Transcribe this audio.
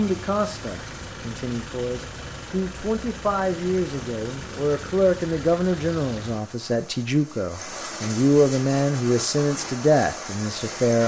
DaCosta, continued Flores, who 25 years ago were a clerk in the Governor General's office at Tijuco, in view of the man who was sentenced to death in this affair